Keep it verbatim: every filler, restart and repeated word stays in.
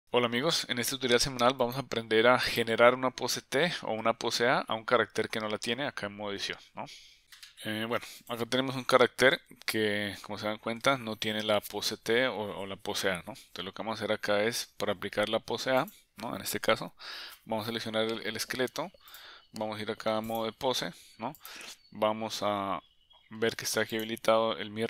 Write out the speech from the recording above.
Hola amigos, en este tutorial semanal vamos a aprender a generar una pose T o una pose A a un carácter que no la tiene acá en modo edición, ¿no? Eh, bueno, acá tenemos un carácter que, como se dan cuenta, no tiene la pose T o, o la pose A, ¿no? Entonces lo que vamos a hacer acá es, para aplicar la pose A, ¿no? En este caso, vamos a seleccionar el, el esqueleto, vamos a ir acá a modo de pose, ¿no? Vamos a ver que está aquí habilitado el mirror